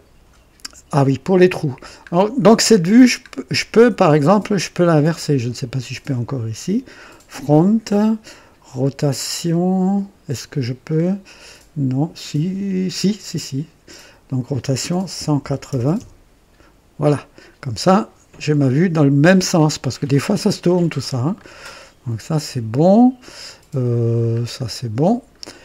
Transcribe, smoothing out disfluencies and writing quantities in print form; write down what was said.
Ah oui, pour les trous. Alors, donc cette vue, je peux par exemple, je peux l'inverser. Je ne sais pas si je peux encore ici. Front, rotation. Est-ce que je peux? Non, si. Donc rotation 180. Voilà. Comme ça, j'ai ma vue dans le même sens. Parce que des fois, ça se tourne tout ça. Hein. Donc ça, c'est bon. Ça, c'est bon.